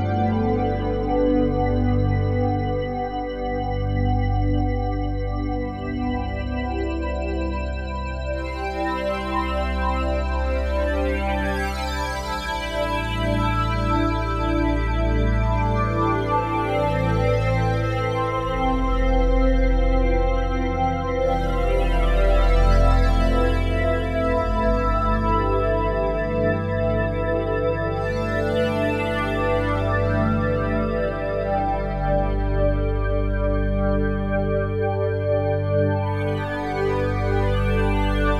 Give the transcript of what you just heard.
(no speech)